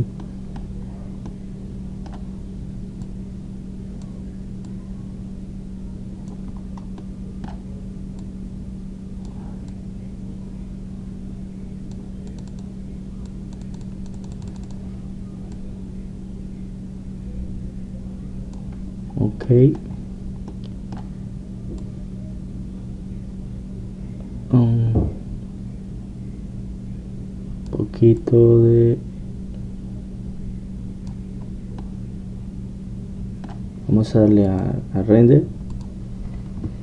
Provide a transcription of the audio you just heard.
Okay. Poquito de, vamos a darle a render.